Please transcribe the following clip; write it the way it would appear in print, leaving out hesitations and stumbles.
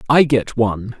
I get 1.